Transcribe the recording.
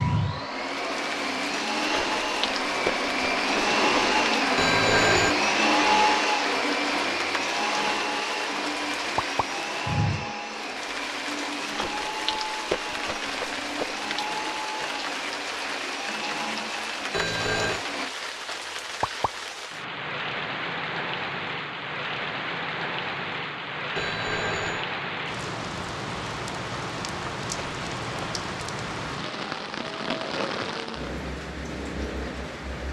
(no speech)